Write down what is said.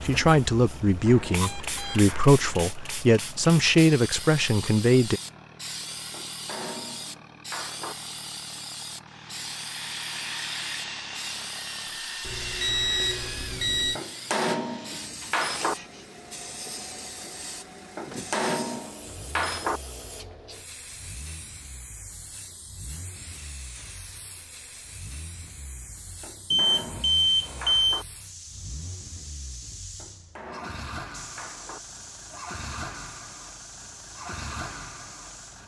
She tried to look rebuking, reproachful, yet some shade of expression conveyed